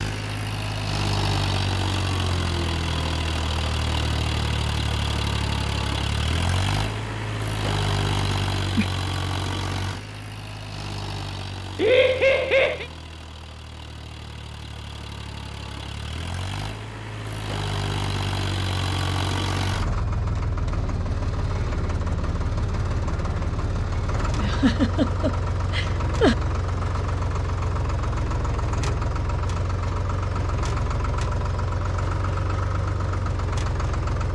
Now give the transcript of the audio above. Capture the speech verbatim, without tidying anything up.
(no speech)